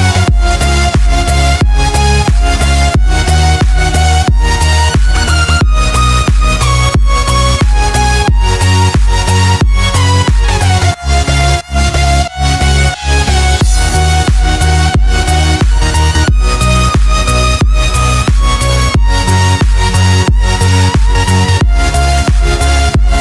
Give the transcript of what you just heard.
(no speech)